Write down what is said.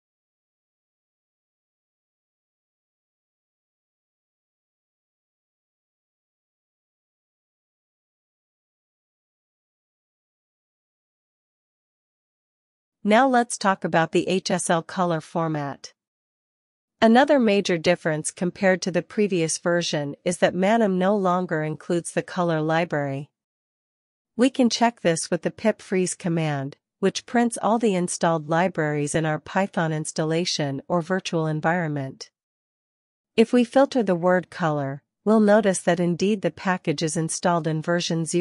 Now let's talk about the HSL color format. Another major difference compared to the previous version is that Manim no longer includes the color library. We can check this with the pip freeze command, which prints all the installed libraries in our Python installation or virtual environment. If we filter the word color, we'll notice that indeed the package is installed in version 0.